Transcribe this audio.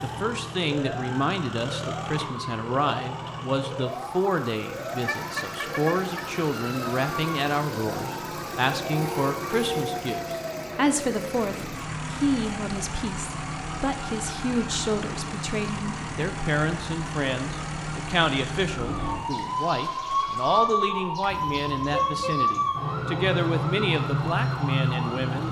The first thing that reminded us that Christmas had arrived was the 4-day visits of scores of children rapping at our doors, asking for Christmas gifts. As for the 4th, he held his peace, but his huge shoulders betrayed him. Their parents and friends, the county officials, who were white, and all the leading white men in that vicinity, together with many of the black men and women